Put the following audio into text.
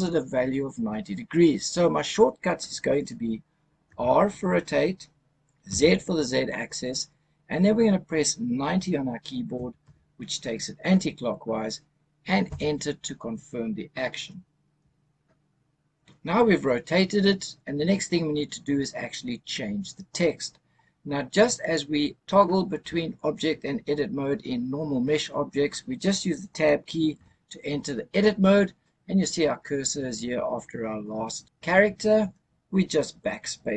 positive value of 90 degrees. So my shortcut is going to be R for rotate, Z for the Z axis, and then we're going to press 90 on our keyboard, which takes it anti-clockwise, and enter to confirm the action. Now we've rotated it, and the next thing we need to do is actually change the text. Now, just as we toggle between object and edit mode in normal mesh objects, we just use the tab key to enter the edit mode, and you see our cursor is here after our last character. We just backspace